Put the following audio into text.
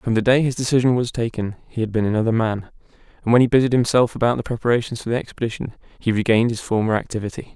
From the day his decision was taken, he had been another man, and when he busied himself about the preparations for the expedition, he regained his former activity.